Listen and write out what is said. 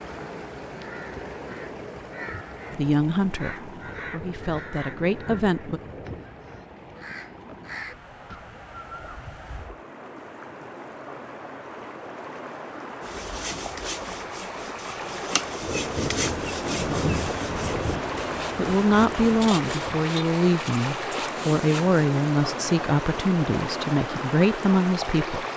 the young hunter, for he felt that a great event was It will not be long before you will leave me, for a warrior must seek opportunities to make him great among his people.